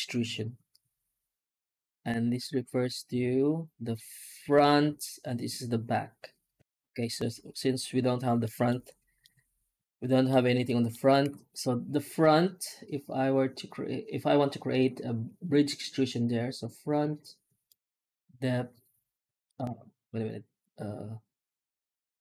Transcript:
extrusion. And this refers to the front, and this is the back. Okay, so since we don't have the front, we don't have anything on the front. So the front, if I want to create a bridge extrusion there, so front depth, wait a minute,